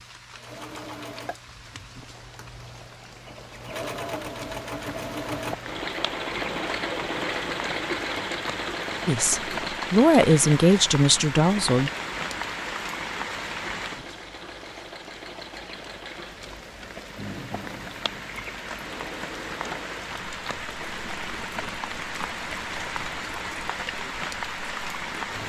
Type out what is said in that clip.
Yes, Laura is engaged to Mr. Dalzell.